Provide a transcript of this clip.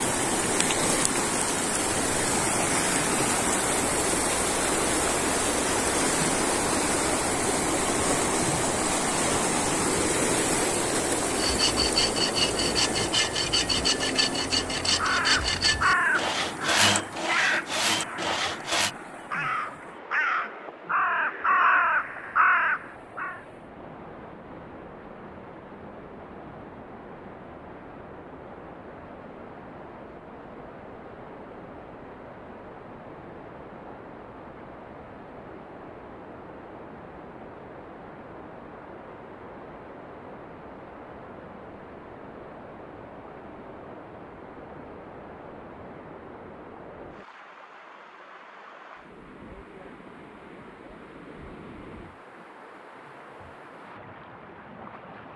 (no speech)